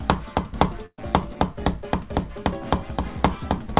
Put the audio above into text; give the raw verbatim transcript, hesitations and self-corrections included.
(no speech)